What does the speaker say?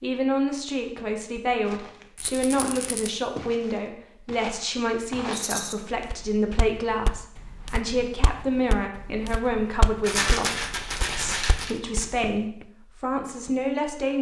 Even on the street closely veiled, she would not look at a shop window, lest she might see herself reflected in the plate glass, and she had kept the mirror in her room covered with a cloth, which was Spain. France is no less dangerous